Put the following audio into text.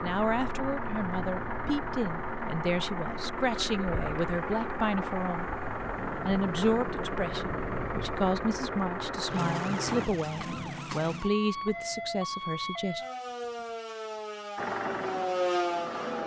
An hour afterward, her mother peeped in, and there she was, scratching away with her black pinafore on, and an absorbed expression, which caused Mrs. March to smile and slip away, well pleased with the success of her suggestion.